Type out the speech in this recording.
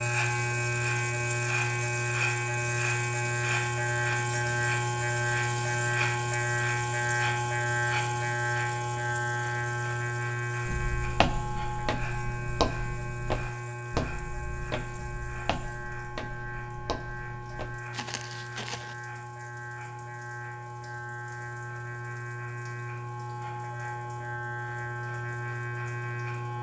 (no speech)